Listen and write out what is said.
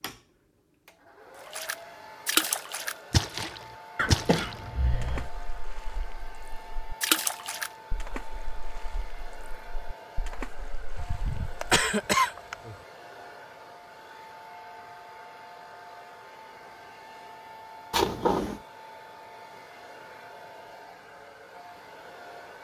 (no speech)